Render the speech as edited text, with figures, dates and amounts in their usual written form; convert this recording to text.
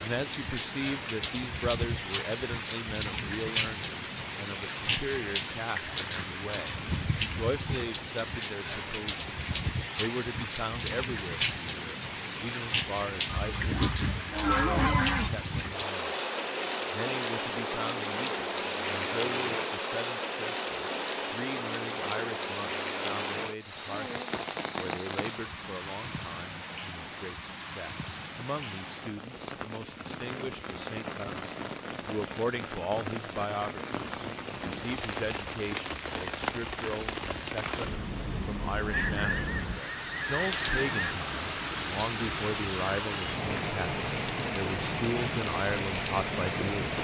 As he perceived that these brothers were evidently men of real learning and of a superior caste in every way, he joyfully accepted their proposal. They were to be found everywhere in Europe, even as far as Iceland, Wales, and Shetland Islands. Many were to be found in Egypt, and as early as the 7th century, 3 learned Irish monks found their way to Carthage, where they labored for a long time and with great success. Among these students, the most distinguished was St. Dunstan, who, according to all his biographers, received his education, both scriptural and secular, from Irish masters. In old pagan times, long before the arrival of St. Patrick, there were schools in Ireland taught by Druids.